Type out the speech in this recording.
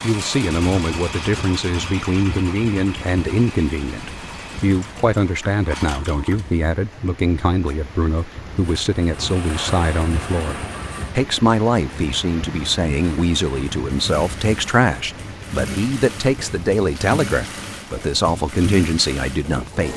You'll see in a moment what the difference is between convenient and inconvenient. You quite understand it now, don't you? He added, looking kindly at Bruno, who was sitting at Sylvie's side on the floor. Takes my life, he seemed to be saying wheezily to himself, takes trash. But he that takes the Daily Telegraph. But this awful contingency I did not face.